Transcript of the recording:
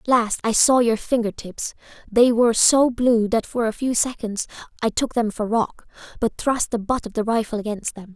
Last I saw your fingertips. They were so blue that for a few seconds I took them for rock, but thrust the butt of the rifle against them.